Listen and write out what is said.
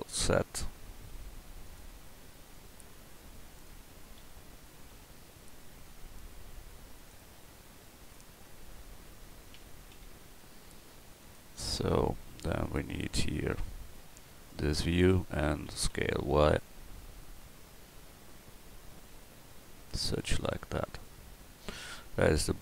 set. So then we need here this view and scale Y, such like that. That is the